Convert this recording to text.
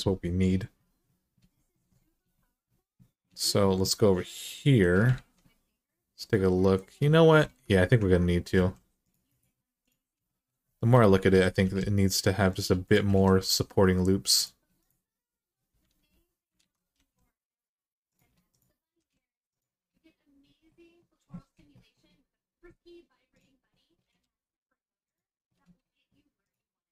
That's what we need. So let's go over here. Let's take a look. You know what? Yeah, I think we're going to need to. The more I look at it, I think that it needs to have just a bit more supporting loops.